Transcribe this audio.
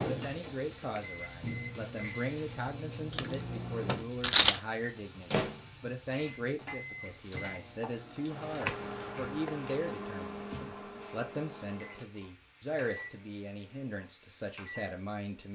If any great cause arise, let them bring the cognizance of it before the rulers of a higher dignity. But if any great difficulty arise that is too hard for even their determination, let them send it to thee, desirous to be any hindrance to such as had a mind to